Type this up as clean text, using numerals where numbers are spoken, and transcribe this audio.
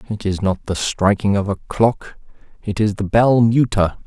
It is not the striking of a clock, it is the bell neuter.